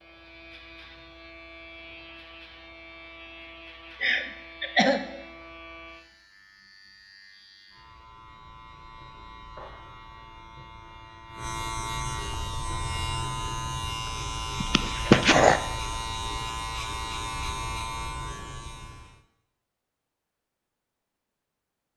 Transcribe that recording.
(no speech)